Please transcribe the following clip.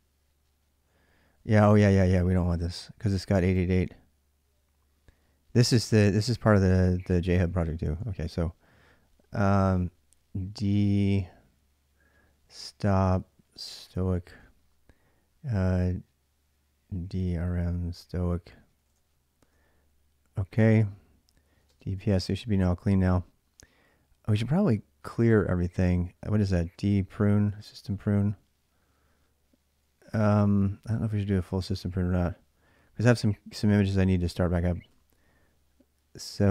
Yeah, oh yeah, we don't want this because it's got 888. This is part of the JHub project too. Okay, so D stop stoic DRM stoic. Okay, DPS, it should be now clean now. We should probably clear everything. What is that? D prune, system prune. I don't know if we should do a full system prune or not, because I have some images I need to start back up. So